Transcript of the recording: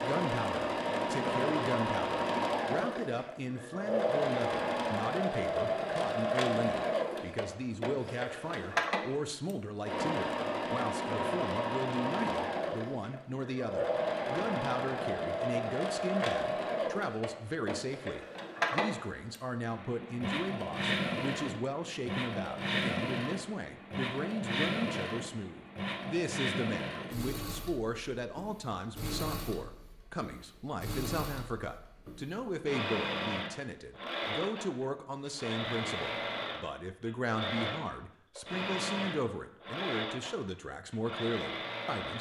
Gunpowder. To carry gunpowder. Wrap it up in flannel or leather, not in paper, cotton, or linen, because these will catch fire or smolder like tinder, whilst the former will do neither the one nor the other. Gunpowder carried in a goatskin bag travels very safely. These grains are now put into a box, which is well shaken about, and in this way, the grains run each other smooth. This is the manner in which spore should at all times be sought for. Cummings, Life in South Africa. To know if a bird be tenanted, go to work on the same principle. But if the ground be hard, sprinkle sand over it in order to show the tracks more clearly.